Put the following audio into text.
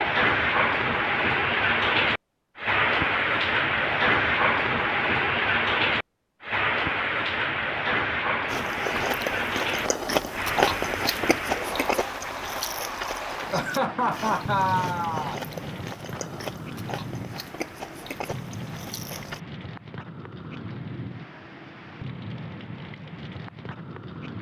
(no speech)